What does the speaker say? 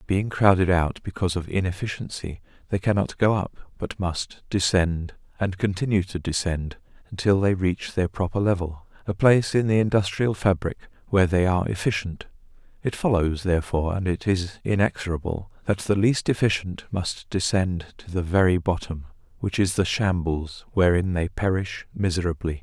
Being crowded out because of inefficiency, they cannot go up, but must descend, and continue to descend until they reach their proper level, a place in the industrial fabric where they are efficient. It follows, therefore, and it is inexorable, that the least efficient must descend to the very bottom, which is the shambles wherein they perish miserably.